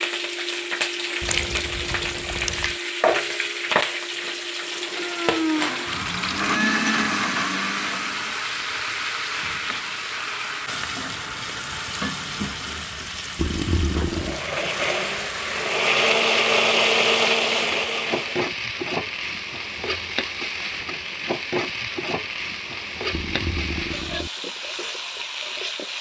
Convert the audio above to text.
(no speech)